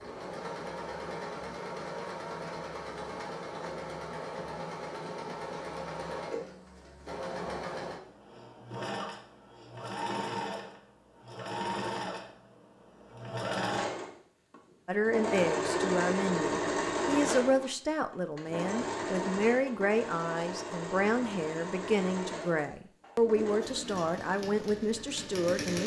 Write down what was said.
Butter and eggs to our menu. He is a rather stout little man with merry gray eyes and brown hair beginning to gray. Before we were to start, I went with Mr. Stewart and